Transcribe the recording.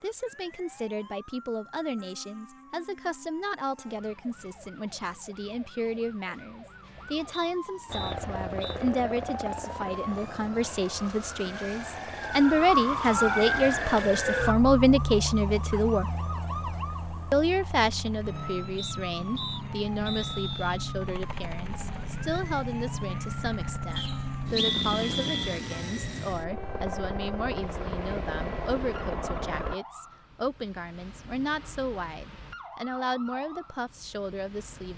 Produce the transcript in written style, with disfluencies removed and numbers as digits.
This has been considered by people of other nations as a custom not altogether consistent with chastity and purity of manners. The Italians themselves, however, endeavored to justify it in their conversations with strangers, and Baretti has of late years published a formal vindication of it to the world. The earlier fashion of the previous reign, the enormously broad-shouldered appearance, still held in this reign to some extent, though the collars of the jerkins, or, as one may more easily know them, overcoats or jackets, open garments, were not so wide, and allowed more of the puffed shoulder of the sleeve